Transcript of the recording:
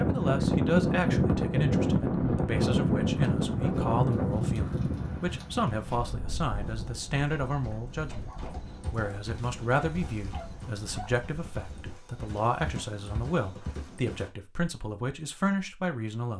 Nevertheless, he does actually take an interest in it, the basis of which in us we call the moral feeling, which some have falsely assigned as the standard of our moral judgment, whereas it must rather be viewed as the subjective effect that the law exercises on the will, the objective principle of which is furnished by reason alone.